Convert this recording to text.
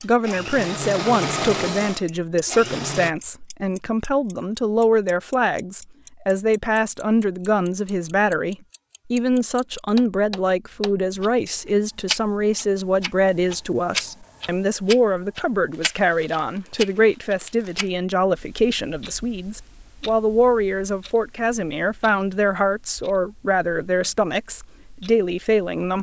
Governor Prince at once took advantage of this circumstance, and compelled them to lower their flags as they passed under the guns of his battery. Even such unbread-like food as rice is to some races what bread is to us. And this war of the cupboard was carried on, to the great festivity and jollification of the Swedes, while the warriors of Fort Casimir found their hearts, or rather their stomachs, daily failing them.